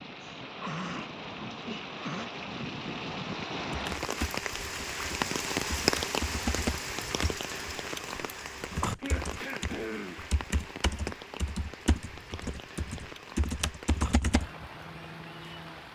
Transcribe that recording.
(no speech)